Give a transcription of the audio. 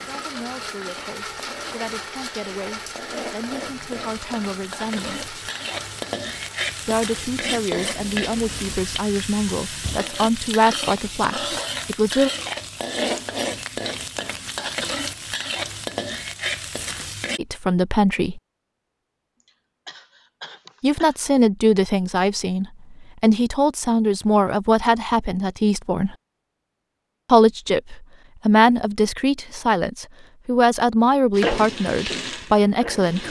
Grab a nail through your face so that it can't get away. Then we can take our time over examining it. There are the 2 terriers and the underkeeper's Irish mongrel that's on to rats like a flash. It was little... from the pantry. You've not seen it do the things I've seen. And he told Saunders more of what had happened at Eastbourne. College Jip, a man of discreet silence, who was admirably partnered by an excellent